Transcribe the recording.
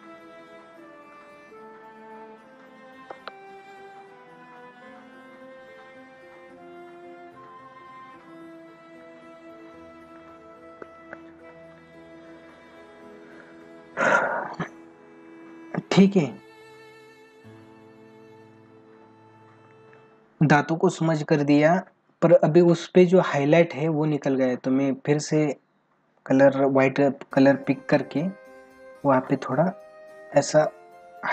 ठीक है, धातु को समझ कर दिया, पर अभी उस पे जो हाईलाइट है वो निकल गया है, तो मैं फिर से कलर वाइट कलर पिक करके वहाँ पे थोड़ा ऐसा